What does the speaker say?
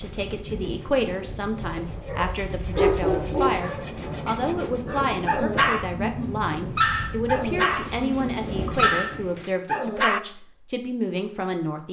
to take it to the equator sometime after the projectile was fired, although it would fly in a perfectly direct line, it would appear to anyone at the equator who observed its approach to be moving from a northeast